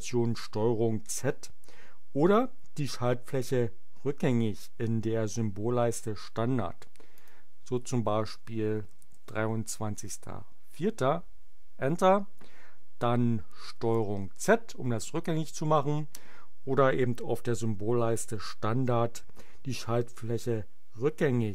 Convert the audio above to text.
Option STRG Z oder die Schaltfläche rückgängig in der Symbolleiste Standard. So zum Beispiel 23.04. Enter, dann STRG Z, um das rückgängig zu machen, oder eben auf der Symbolleiste Standard die Schaltfläche rückgängig